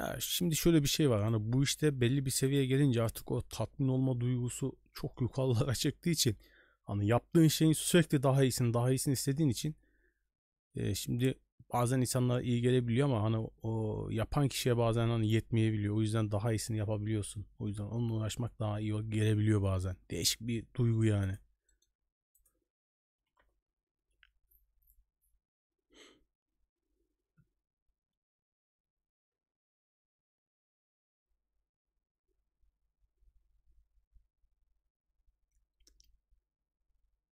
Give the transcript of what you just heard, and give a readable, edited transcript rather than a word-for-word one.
Şimdi şöyle bir şey var, hani bu işte belli bir seviyeye gelince artık o tatmin olma duygusu çok yukarılara çıktığı için, hani yaptığın şeyin sürekli daha iyisini istediğin için şimdi bazen insanlara iyi gelebiliyor ama hani o yapan kişiye bazen hani yetmeyebiliyor. O yüzden daha iyisini yapabiliyorsun. O yüzden onunla uğraşmak daha iyi gelebiliyor bazen. Değişik bir duygu yani.